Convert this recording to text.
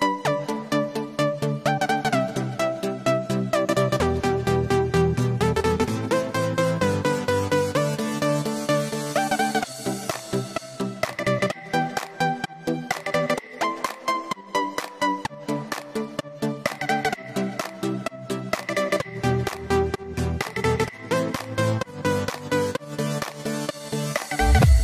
(no speech)